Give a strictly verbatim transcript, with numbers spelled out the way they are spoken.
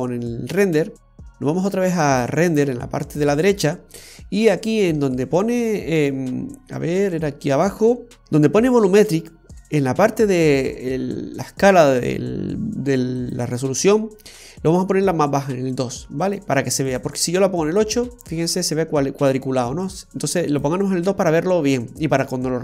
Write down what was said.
con el render, nos vamos otra vez a render en la parte de la derecha y aquí en donde pone, eh, a ver, era aquí abajo, donde pone volumetric, en la parte de el, la escala de, de la resolución, lo vamos a poner la más baja, en el dos, ¿vale? Para que se vea, porque si yo la pongo en el ocho, fíjense, se ve cuadriculado, ¿no? Entonces lo pongamos en el dos para verlo bien y para cuando lo